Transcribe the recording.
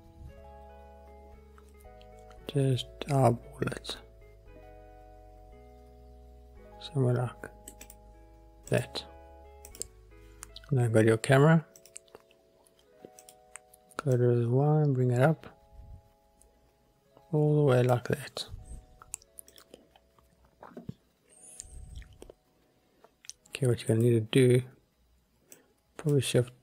Just our bullets. Somewhere like that. Now go to your camera. Go to the one, bring it up. All the way like that. Okay, what you're going to need to do, probably shift